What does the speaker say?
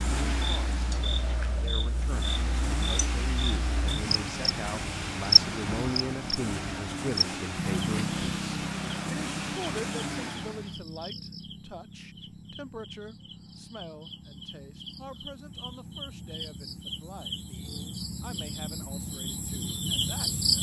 Their return, as they knew, and when they set out, Lacedaemonian opinion was willing in favor of peace. It is recorded that sensibility to light, touch, temperature, smell, and taste are present on the first day of infant life. I may have an ulcerated tooth, and that's